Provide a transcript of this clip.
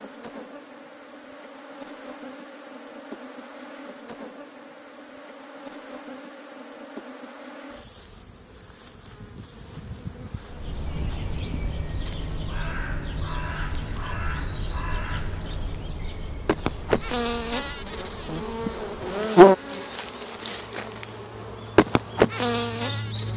(no speech)